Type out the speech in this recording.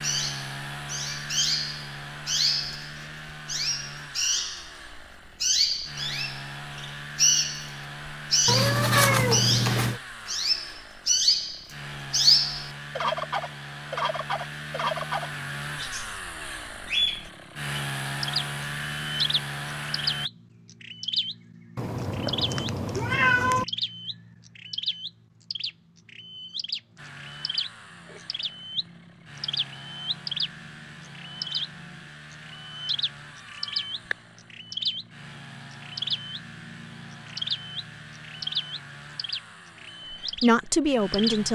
Not to be opened until